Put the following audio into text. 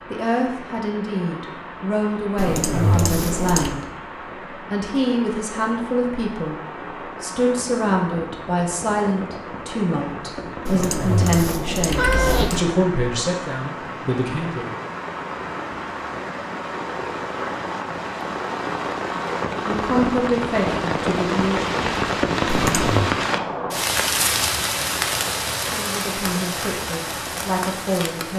The earth had indeed rolled away from under his land, and he, with his handful of people, stood surrounded by a silent tumult as of contending shades. Mr. Cornpage sat down with the candle. And Concorde failed to be unusual. Quickly, like a falling